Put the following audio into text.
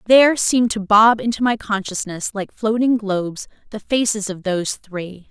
There seemed to bob into my consciousness like floating globes the faces of those three.